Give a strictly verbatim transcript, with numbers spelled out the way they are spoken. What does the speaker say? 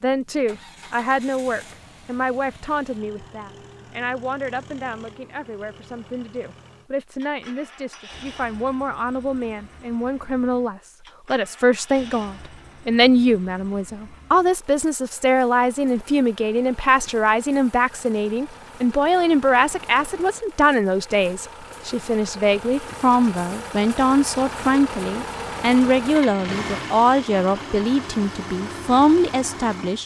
Then too, I had no work, and my wife taunted me with that, and I wandered up and down looking everywhere for something to do. But if tonight in this district you find one more honorable man and one criminal less, let us first thank God, and then you, Mademoiselle. All this business of sterilizing and fumigating and pasteurizing and vaccinating and boiling in boracic acid wasn't done in those days, she finished vaguely. Cromwell went on so tranquilly and regularly that all Europe believed him to be firmly established